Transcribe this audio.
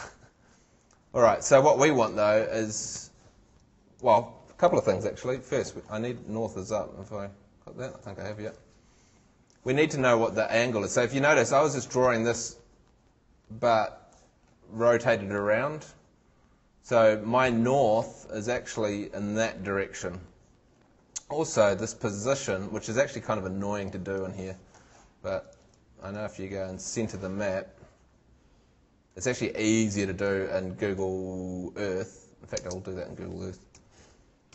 All right, so what we want though is, well, a couple of things actually. First, I need north is up. If I got that, I think I have yet. We need to know what the angle is. So if you notice, I was just drawing this, but rotated around. So my north is actually in that direction. Also, this position, which is actually kind of annoying to do in here, but I know if you go and center the map, it's actually easier to do in Google Earth. In fact, I'll do that in Google Earth.